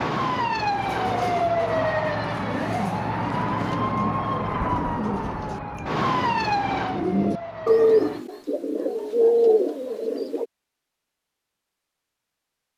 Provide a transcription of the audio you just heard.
(no speech)